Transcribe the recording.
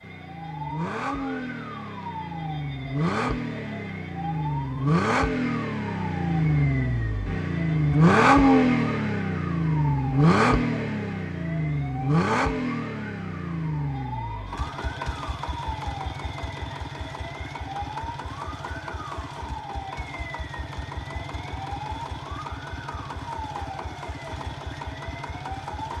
(no speech)